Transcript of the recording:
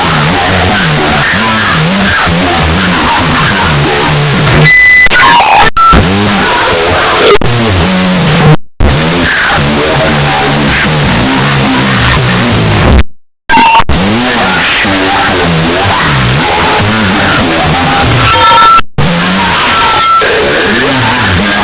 (no speech)